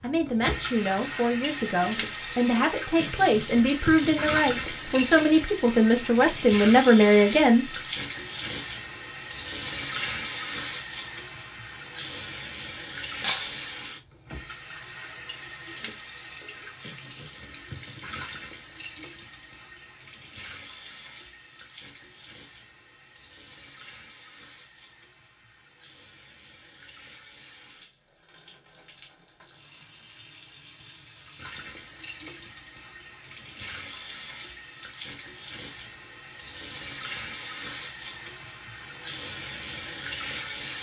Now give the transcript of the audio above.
I made the match, 4 years ago, and to have it take place and be proved in the right, when so many people said Mr. Weston would never marry again.